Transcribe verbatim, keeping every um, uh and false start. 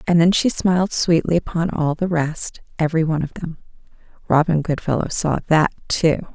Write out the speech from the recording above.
And then she smiled sweetly upon all the rest, every one of them. Robin Goodfellow saw that too.